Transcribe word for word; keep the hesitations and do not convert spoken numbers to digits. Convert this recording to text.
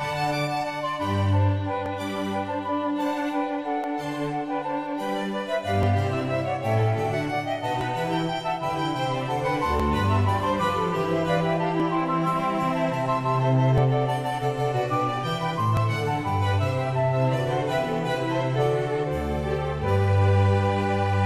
(no speech)